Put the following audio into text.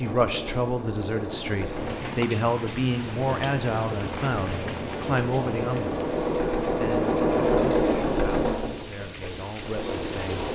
A rush troubled the deserted street. They beheld a being more agile than a clown climb over the omnibus, and don't let me say,